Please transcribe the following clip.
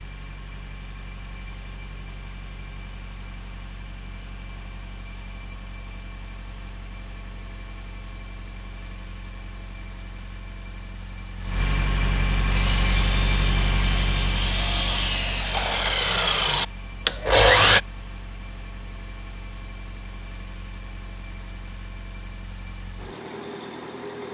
(no speech)